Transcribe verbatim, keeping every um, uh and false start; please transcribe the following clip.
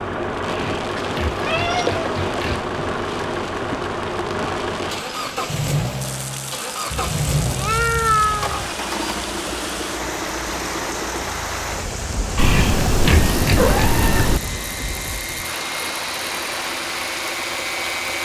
(no speech)